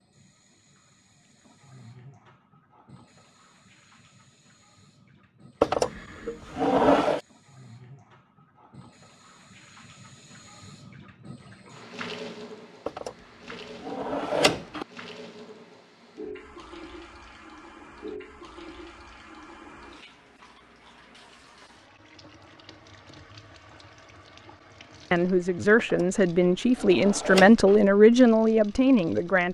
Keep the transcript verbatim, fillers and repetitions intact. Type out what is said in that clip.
And whose exertions had been chiefly instrumental in originally obtaining the grant